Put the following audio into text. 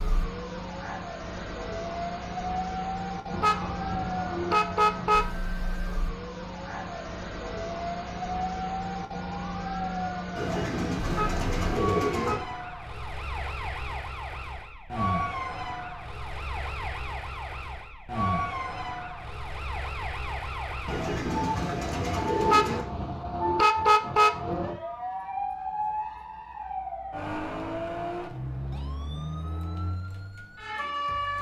(no speech)